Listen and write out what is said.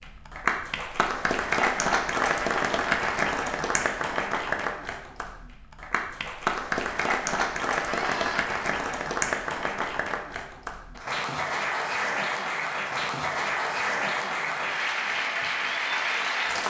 (no speech)